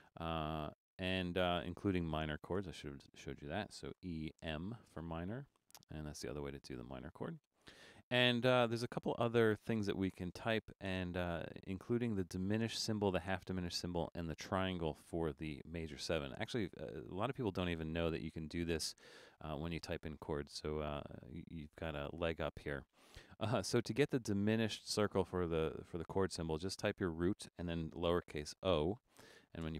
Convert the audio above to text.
and including minor chords. I should have showed you that. So E, M for minor, and that's the other way to do the minor chord. And there's a couple other things that we can type, and including the diminished symbol, the half diminished symbol, and the triangle for the major 7. Actually, a lot of people don't even know that you can do this when you type in chords, so you've got a leg up here. So to get the diminished circle for the chord symbol, just type your root and then lowercase o, and when you